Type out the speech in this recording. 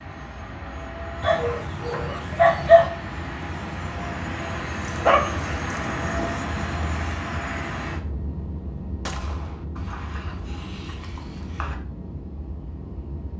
(no speech)